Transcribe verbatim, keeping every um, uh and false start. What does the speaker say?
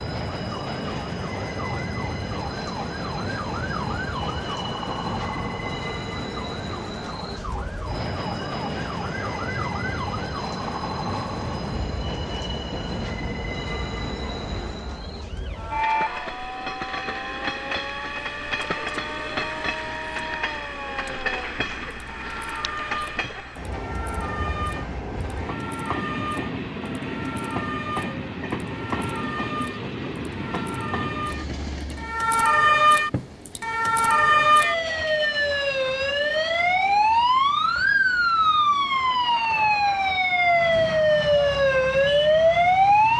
(no speech)